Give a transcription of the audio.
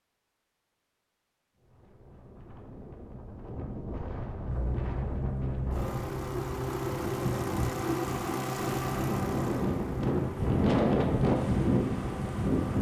(no speech)